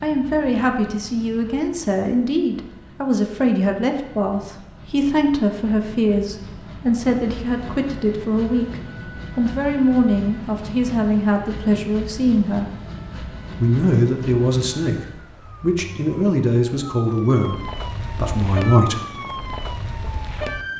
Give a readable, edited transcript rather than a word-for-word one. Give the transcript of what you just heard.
"I am very happy to see you again, sir, indeed. I was afraid you had left Bath." He thanked her for her fears, and said that he had quitted it for a week, on the very morning after his having had the pleasure of seeing her. "We know that there was a snake, which in early days was called a worm, but why white?"